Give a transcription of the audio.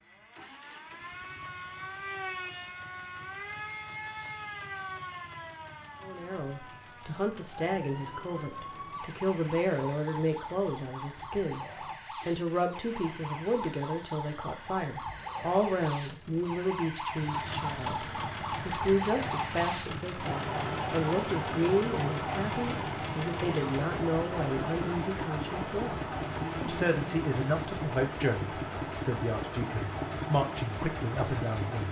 Arrow, to hunt the stag in his covert, to kill the bear in order to make clothes out of his skin, and to rub 2 pieces of wood together till they caught fire. All round, new little beech trees shot out, which grew just as fast as they could, and looked as green and as happy as if they did not know what an uneasy conscience was. Absurdity is enough to provoke joy, said the Archdeacon, marching quickly up and down the room.